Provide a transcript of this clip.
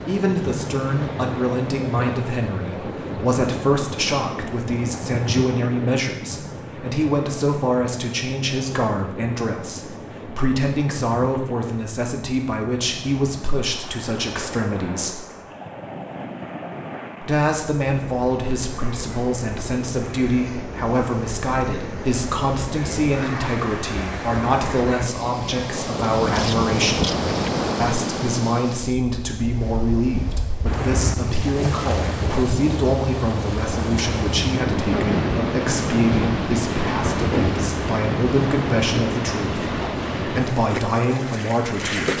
Even the stern, unrelenting mind of Henry was at first shocked with these sanguinary measures, and he went so far as to change his garb and dress, pretending sorrow for the necessity by which he was pushed to such extremities. And as the man followed his principles and sense of duty, however misguided, his constancy and integrity are not the less objects of our admiration. At last his mind seemed to be more relieved, but this appearing calm proceeded only from the resolution which he had taken of expiating his past offense by an open confession of the truth, and by dying a martyr to it.